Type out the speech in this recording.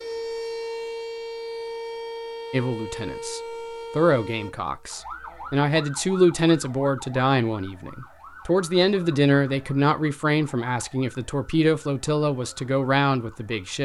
Naval lieutenants, thorough gamecocks, and I had the 2 lieutenants aboard to dine one evening. Towards the end of the dinner, they could not refrain from asking if the torpedo flotilla was to go round with the big ship.